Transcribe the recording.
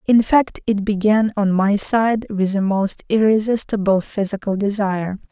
In fact, it began on my side with the most irresistible physical desire.